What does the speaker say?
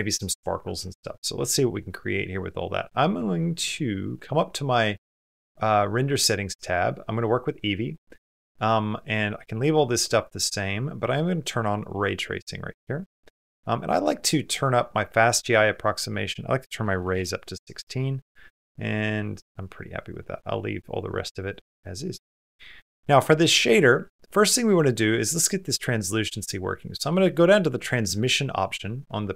maybe some sparkles and stuff. So let's see what we can create here with all that. I'm going to come up to my render settings tab. I'm going to work with Eevee. And I can leave all this stuff the same, but I'm going to turn on ray tracing right here. And I like to turn up my FastGI approximation. I like to turn my rays up to 16, and I'm pretty happy with that. I'll leave all the rest of it as is. Now for this shader, the first thing we want to do is let's get this translucency working. So I'm going to go down to the transmission option on the